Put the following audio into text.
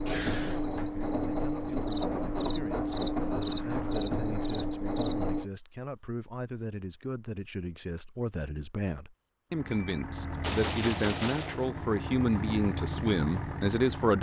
Cannot prove either that it is good, that it should exist, or that it is bad. I am convinced that it is as natural for a human being to swim as it is for a